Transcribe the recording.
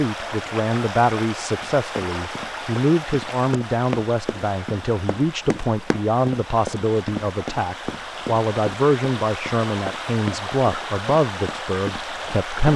which ran the batteries successfully, he moved his army down the west bank until he reached a point beyond the possibility of attack, while a diversion by Sherman at Haynes' Bluff above Vicksburg kept